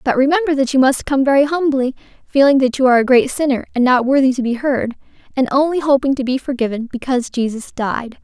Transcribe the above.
But remember that you must come very humbly, feeling that you are a great sinner and not worthy to be heard, and only hoping to be forgiven because Jesus died.